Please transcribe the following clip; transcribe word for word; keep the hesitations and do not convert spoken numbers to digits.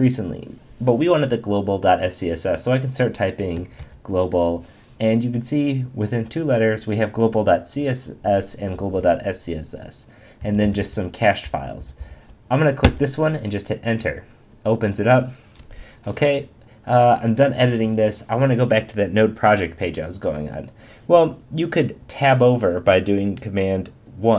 recently, but we wanted the global.scss, so I can start typing global, and you can see within two letters we have global.css and global.scss, and then just some cached files. I'm going to click this one and just hit enter. Opens it up. Okay, uh, I'm done editing this. I want to go back to that node project page I was going on. Well, you could tab over by doing command one.